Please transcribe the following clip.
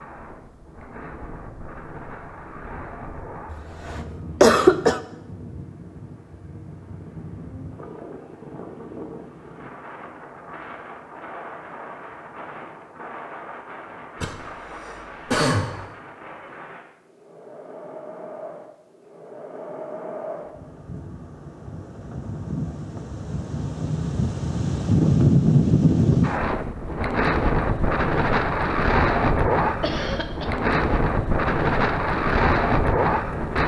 (no speech)